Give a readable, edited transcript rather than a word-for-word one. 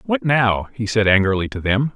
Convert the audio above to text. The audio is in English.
"What now?" he said angrily to them.